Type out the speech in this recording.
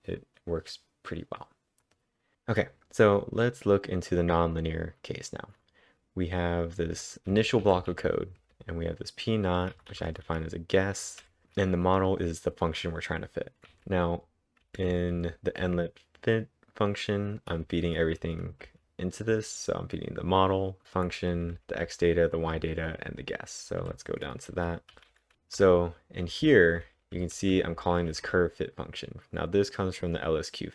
it works pretty well. Okay, so let's look into the nonlinear case now. We have this initial block of code, and we have this p0, which I define as a guess, and the model is the function we're trying to fit. Now, in the endlet fit function, I'm feeding everything into this. So I'm feeding the model function, the x data, the y data, and the guess. So let's go down to that. So in here, you can see I'm calling this curve fit function. Now this comes from the LSQ